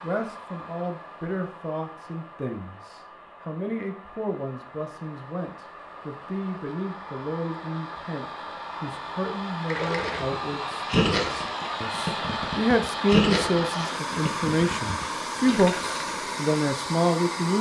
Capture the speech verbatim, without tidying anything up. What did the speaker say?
Rest from all bitter thoughts and things. How many a poor one's blessings went with thee beneath the lowly green tent, whose curtain never outward springs. We have scant resources of information, few books, and only a small weekly